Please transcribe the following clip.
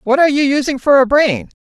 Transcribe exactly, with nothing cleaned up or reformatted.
What are you using for a brain?